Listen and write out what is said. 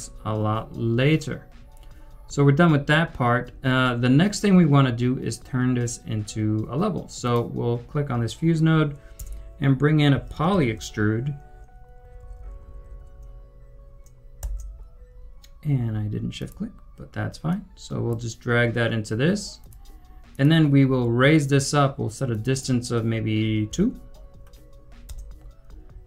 a lot later. So we're done with that part. The next thing we want to do is turn this into a level. So we'll click on this fuse node and bring in a poly extrude. And I didn't shift click, but that's fine. So we'll just drag that into this. And then we will raise this up. We'll set a distance of maybe 2.